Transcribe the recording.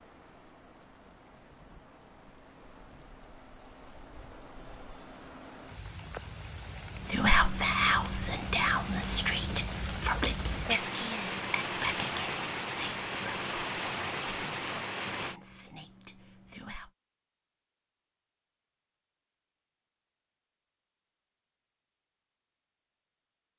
Throughout the house and down the street, from lips to ears and back again, they spoke words and snaked throughout.